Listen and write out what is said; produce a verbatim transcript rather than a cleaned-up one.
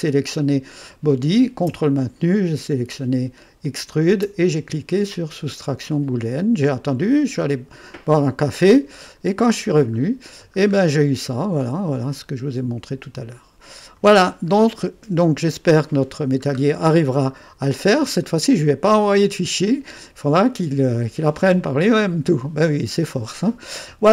sélectionné Body, contrôle maintenu, j'ai sélectionné Extrude et j'ai cliqué sur soustraction booléenne. J'ai attendu, je suis allé boire un café et quand je suis revenu, eh ben, j'ai eu ça, voilà, voilà ce que je vous ai montré tout à l'heure. Voilà, donc, donc j'espère que notre métallier arrivera à le faire. Cette fois-ci, je ne lui ai pas envoyé de fichier, il faudra qu'il euh, qu'il apprenne par lui-même tout. Ben oui, c'est force. Hein. Voilà.